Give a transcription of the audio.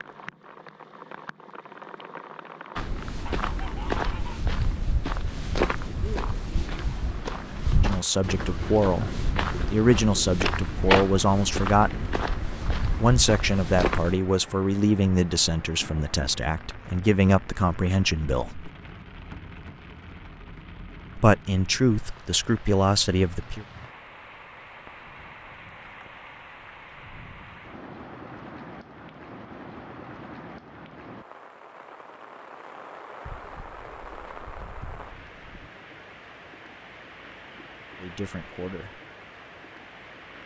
Subject of quarrel. The original subject of quarrel was almost forgotten. One section of that party was for relieving the dissenters from the Test Act and giving up the Comprehension Bill. But in truth, the scrupulosity of the different quarter.